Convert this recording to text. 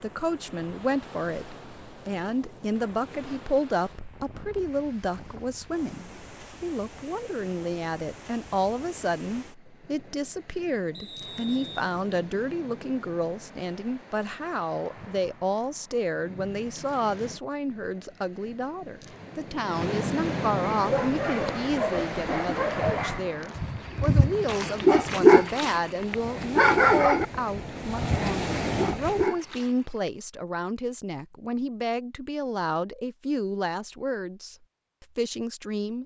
The coachman went for it, and in the bucket he pulled up a pretty little duck was swimming. He looked wonderingly at it, and all of a sudden it disappeared, and he found a dirty looking girl standing. But how they all stared when they saw the swineherd's ugly daughter! The town is not far off, and we can easily get another carriage there, for the wheels of this one are bad and will not hold out much longer. A rope was being placed round his neck when he begged to be allowed a few last words. "Fishing stream?"